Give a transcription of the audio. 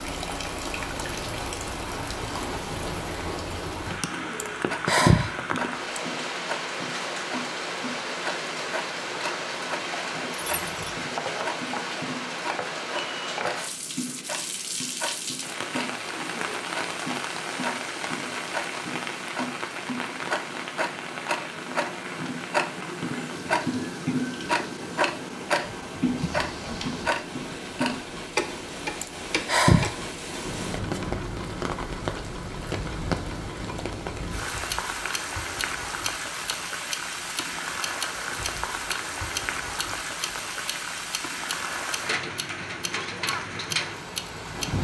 (no speech)